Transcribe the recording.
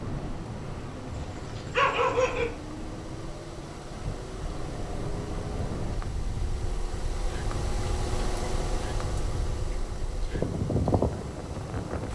(no speech)